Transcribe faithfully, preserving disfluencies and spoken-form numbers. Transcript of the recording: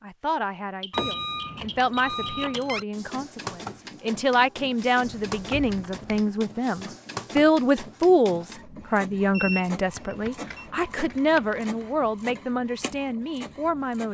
I thought I had ideals and felt my superiority in consequence, until I came down to the beginnings of things with them. Filled with fools!" cried the younger man desperately. "I could never in the world make them understand me or my motives.